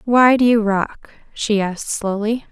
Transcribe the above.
"Why do you rock?" she asked slowly.